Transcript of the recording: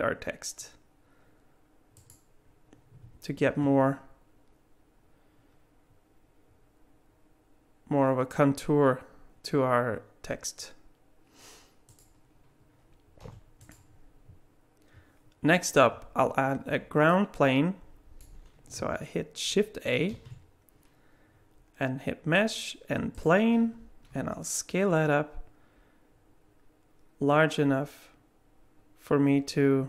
our text to get more of a contour to our text. Next up, I'll add a ground plane. So I hit Shift A and hit Mesh and Plane, and I'll scale that up large enough for me to